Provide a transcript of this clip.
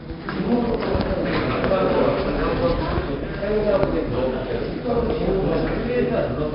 (no speech)